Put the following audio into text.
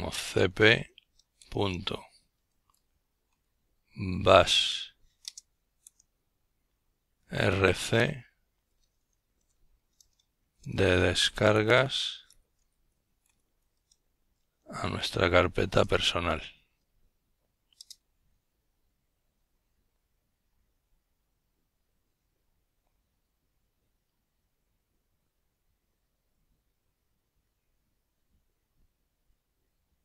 cp.bash rc de descargas a nuestra carpeta personal.